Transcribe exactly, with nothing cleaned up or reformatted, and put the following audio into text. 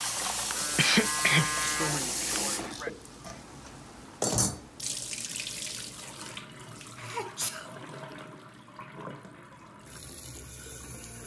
(no speech)